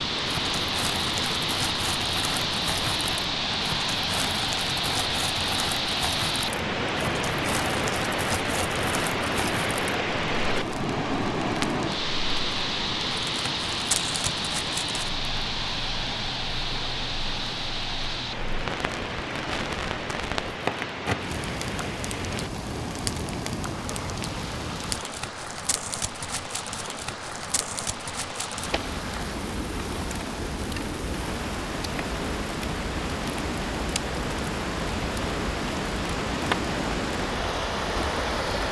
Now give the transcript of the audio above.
(no speech)